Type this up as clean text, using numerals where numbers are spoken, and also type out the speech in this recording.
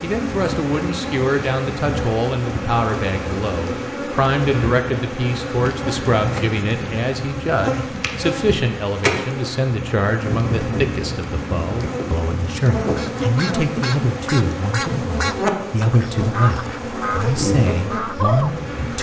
He then thrust a wooden skewer down the touch hole into the powder bag below, primed and directed the piece towards the scrub, giving it, as he judged, sufficient elevation to send the charge among the thickest of the foe, below in the shirt. And you take the other two, one to the right, the other to the left. I say 1,